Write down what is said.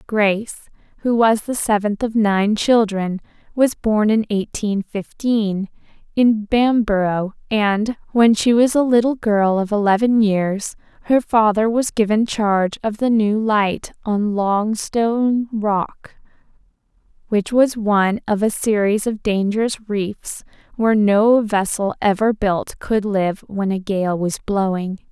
Grace, who was the 7th of 9 children, was born in 1815 in Bamborough, and, when she was a little girl of 11 years, her father was given charge of the New Light on Longstone Rock, which was one of a series of dangerous reefs where no vessel ever built could live when a gale was blowing.